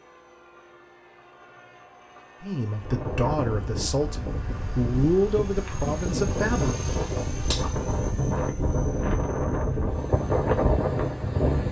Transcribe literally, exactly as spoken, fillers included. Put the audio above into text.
name of the daughter of the Sultan who ruled over the province of Babylon.